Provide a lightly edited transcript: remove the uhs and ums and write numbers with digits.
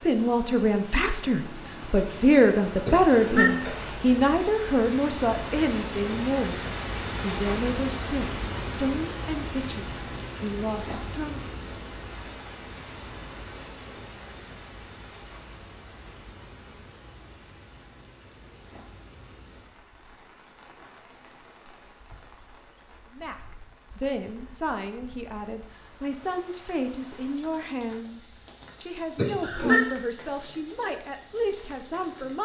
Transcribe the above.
Then Walter ran faster, but fear got the better of him. He neither heard nor saw anything more. He ran over sticks, stones, and ditches. He lost drums. Mac. Then, sighing, he added, "My son's fate is in your hands. She has no pride for herself. She might at least have some for mine."